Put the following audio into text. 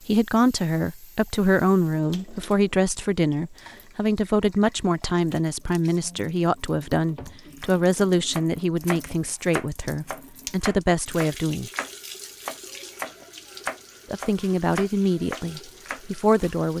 He had gone to her, up to her own room, before he dressed for dinner, having devoted much more time than as Prime Minister he ought to have done, to a resolution that he would make things straight with her, and to the best way of doing it. Of thinking about it immediately, before the door was